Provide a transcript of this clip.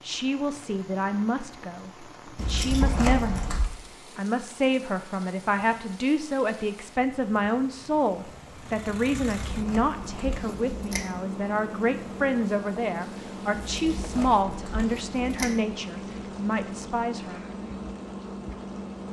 She will see that I must go, but she must never know. I must save her from it if I have to do so at the expense of my own soul. That the reason I cannot take her with me now is that our great friends over there are too small to understand her nature and might despise her.